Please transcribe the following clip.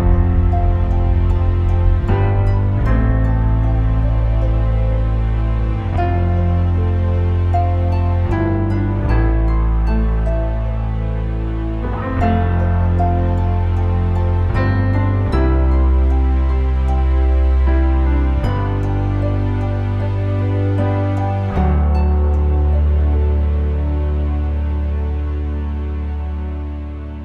(no speech)